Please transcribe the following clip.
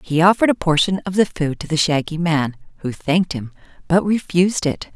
He offered a portion of the food to the Shaggy Man, who thanked him, but refused it.